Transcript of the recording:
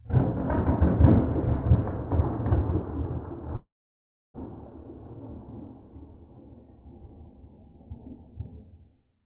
(no speech)